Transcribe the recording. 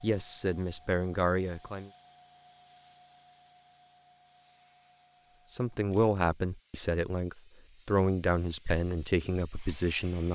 "Yes," said Miss Berengaria, climbing. "Something will happen," he said at length, throwing down his pen and taking up a position on the